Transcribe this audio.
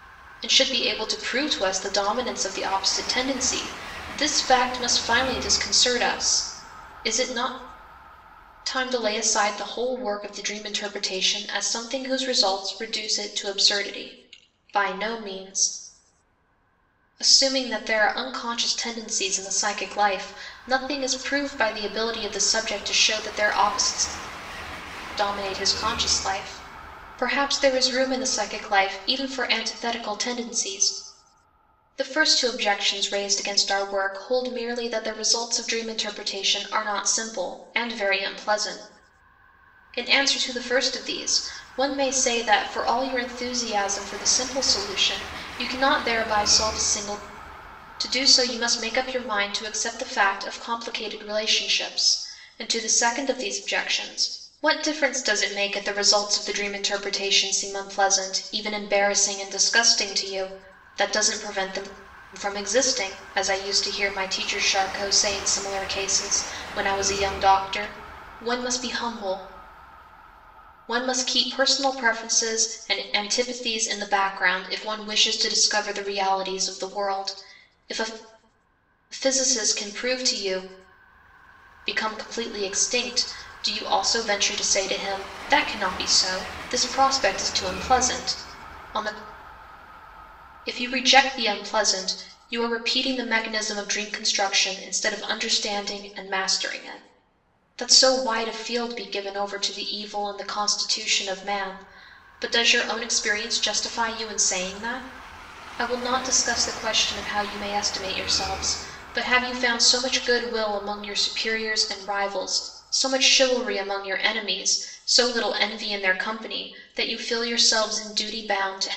and should be able to prove to us the dominance of the opposite tendency. This fact must finally disconcert us. Is it not time to lay aside the whole work of the dream interpretation as something whose results reduce it to absurdity? By no means. Assuming that there are unconscious tendencies in the psychic life, nothing is proved by the ability of the subject to show that their opposites dominate his conscious life. Perhaps there is room in the psychic life even for antithetical tendencies. The first two objections raised against our work hold merely that the results of dream interpretation are not simple and very unpleasant. In answer to the first of these, one may say that for all your enthusiasm for the simple solution, you cannot thereby solve a single. To do so, you must make up your mind to accept the fact of complicated relationships. And to the second of these objections, what difference does it make if the results of the dream interpretation seem unpleasant, even embarrassing and disgusting to you? That doesn't prevent them from existing, as I used to hear my teacher Charcot say in similar cases when I was a young doctor. One must be humble. One must keep personal preferences and antipathies in the background if one wishes to discover the realities of the world. If a physicist can prove to you become completely extinct, do you also venture to say to him, "That cannot be so, this prospect is too unpleasant"? If you reject the unpleasant, you are repeating the mechanism of dream construction instead of understanding and mastering it. That so wide a field be given over to the evil and the constitution of man. But does your own experience justify you in saying that? I will not discuss the question of how you may estimate yourselves, but have you found so much goodwill among your superiors and rivals, so much chivalry among your enemies, so little envy in their company, that you feel yourselves in duty bound to